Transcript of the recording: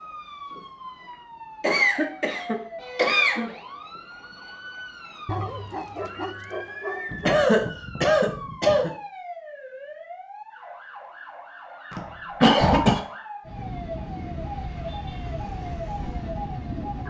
(no speech)